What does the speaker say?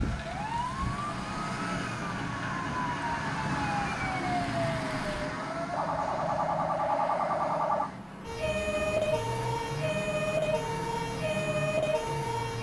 (no speech)